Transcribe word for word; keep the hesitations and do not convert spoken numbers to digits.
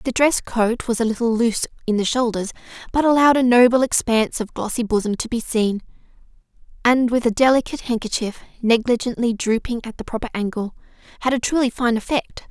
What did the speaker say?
The dress coat was a little loose in the shoulders, but allowed a noble expanse of glossy bosom to be seen, and with a delicate handkerchief negligently drooping at the proper angle, had a truly fine effect.